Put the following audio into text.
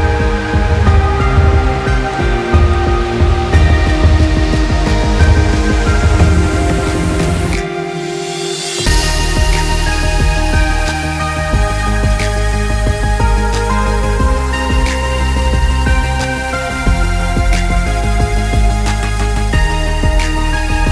(no speech)